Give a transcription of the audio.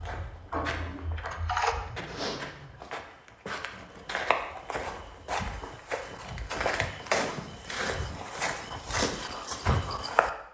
(no speech)